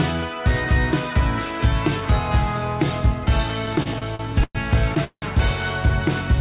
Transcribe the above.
(no speech)